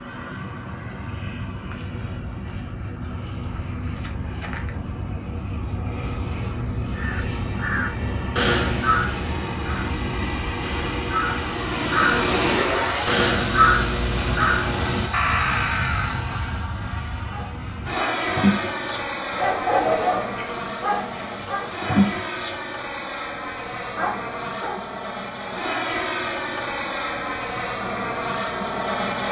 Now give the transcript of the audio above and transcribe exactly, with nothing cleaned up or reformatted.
(no speech)